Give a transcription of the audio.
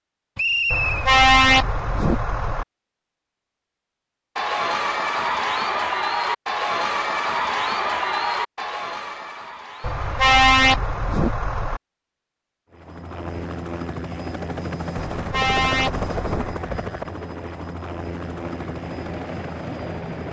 (no speech)